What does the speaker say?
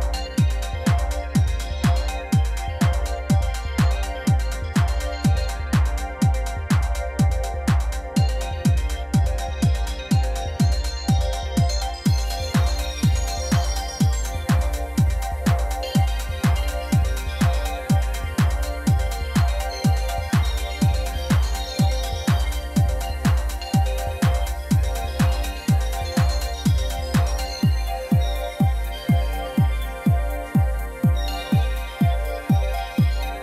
(no speech)